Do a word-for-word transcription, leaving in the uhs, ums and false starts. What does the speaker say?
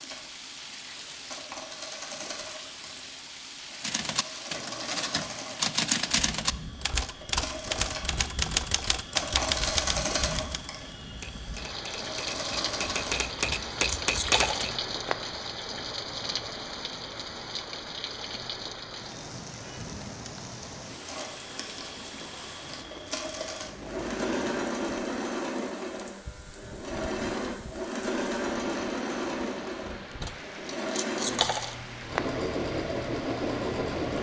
(no speech)